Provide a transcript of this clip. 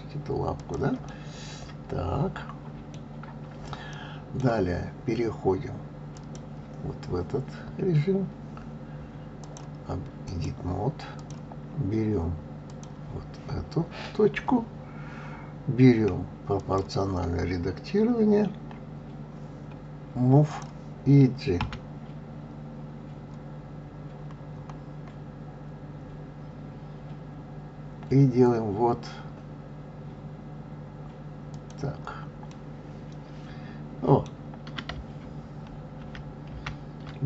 эту лапку, да? Так. Далее переходим вот в этот режим. Edit Mode. Берем вот эту точку. Берем пропорциональное редактирование. Move Edge. И делаем вот так. О!